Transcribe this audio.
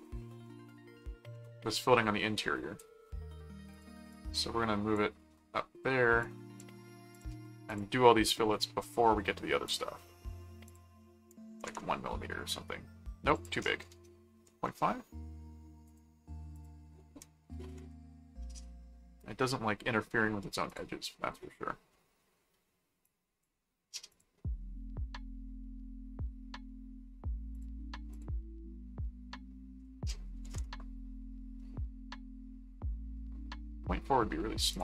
It's floating on the interior. So we're going to move it up there and do all these fillets before we get to the other stuff. Like 1 millimeter or something. Nope, too big. 0.5? It doesn't like interfering with its own edges, that's for sure. .4 would be really small.